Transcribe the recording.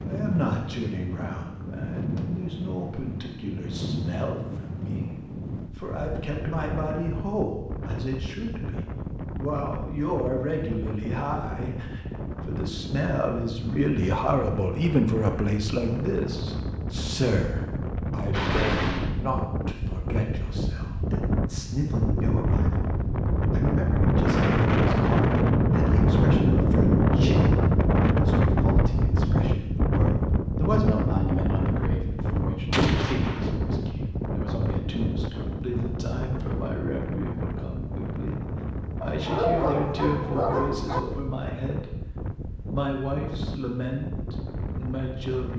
I am not Julie Brown, and there's no particular smell from me, for I've kept my body whole as it should be, while you're regularly high, for the smell is really horrible even for a place like this. Sir, I beg you not to forget yourself. That sniveling new arrival. I remember you just gave his coffee. Had the expression of a frightened chicken, almost a revolting expression of the world. There was no monument on the grave from which the pigs must came. There was only a tombstone. Only the time for my requiem will come quickly. I should hear their tearful voices over my head, my wife's lament, and my children's